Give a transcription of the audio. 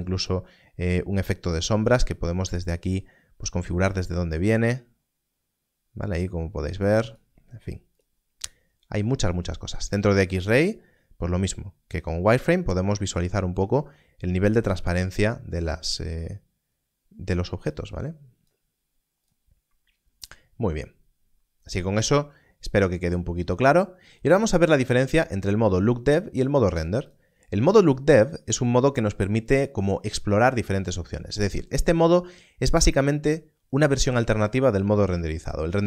incluso un efecto de sombras que podemos desde aquí pues configurar desde dónde viene, ¿vale? Ahí como podéis ver, en fin, hay muchas cosas. Dentro de X-Ray, pues lo mismo que con Wireframe, podemos visualizar un poco el nivel de transparencia de los objetos, ¿vale? Muy bien, así que con eso espero que quede un poquito claro. Y ahora vamos a ver la diferencia entre el modo Look Dev y el modo Render. El modo Look Dev es un modo que nos permite como explorar diferentes opciones. Es decir, este modo es básicamente una versión alternativa del modo renderizado.